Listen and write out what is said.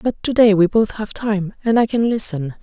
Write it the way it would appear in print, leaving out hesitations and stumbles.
But today we both have time, and I can listen.